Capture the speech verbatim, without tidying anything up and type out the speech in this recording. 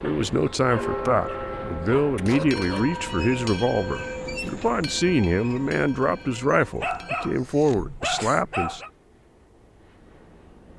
There was no time for thought, and Bill immediately reached for his revolver. Upon seeing him, the man dropped his rifle. He came forward, slapped, and